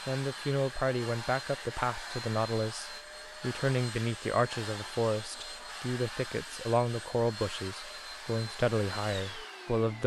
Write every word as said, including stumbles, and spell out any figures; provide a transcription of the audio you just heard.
Then the funeral party went back up the path to the Nautilus, returning beneath the arches of the forest, through the thickets, along the coral bushes, going steadily higher, full of